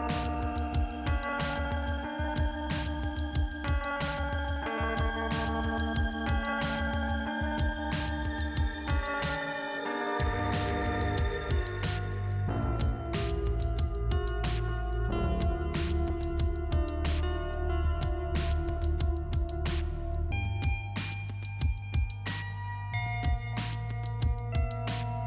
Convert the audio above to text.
(no speech)